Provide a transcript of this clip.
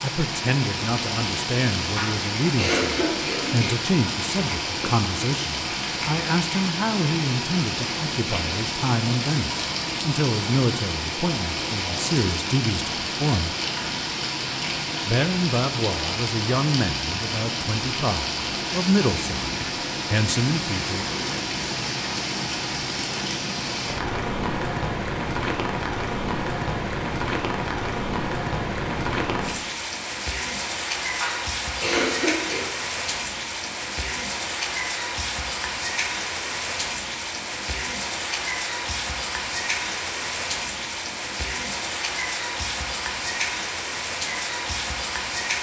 I pretended not to understand what he was alluding to, and to change the subject of conversation, I asked him how he intended to occupy his time in Venice until his military appointment or the serious duties to perform. Baron Bavois was a young man of about 25, of middle size, handsome in feature,